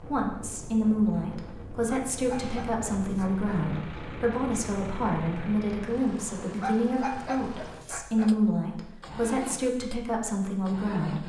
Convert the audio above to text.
Once, in the moonlight, Cosette stooped to pick up something on the ground. Her bodice fell apart and permitted a glimpse of the beginning of... In the moonlight, Cosette stooped to pick up something on the ground.